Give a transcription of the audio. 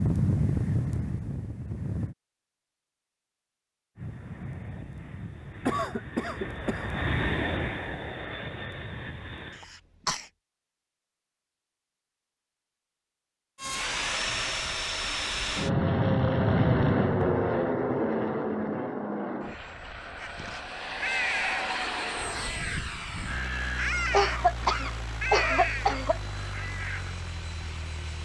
(no speech)